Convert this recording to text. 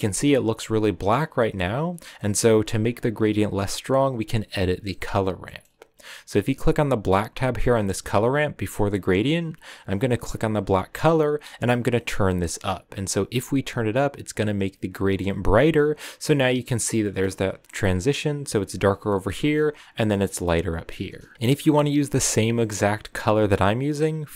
can see it looks really black right now, and so to make the gradient less strong, we can edit the color ramp. So if you click on the black tab here on this color ramp before the gradient, I'm going to click on the black color and I'm going to turn this up. And so if we turn it up, it's going to make the gradient brighter. So now you can see that there's that transition. So it's darker over here and then it's lighter up here. And if you want to use the same exact color that I'm using